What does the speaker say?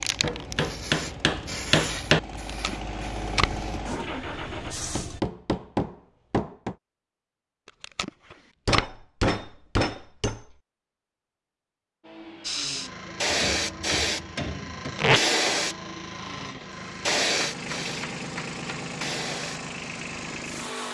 (no speech)